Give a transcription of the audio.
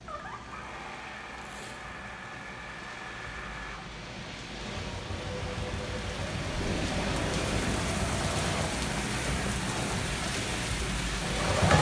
(no speech)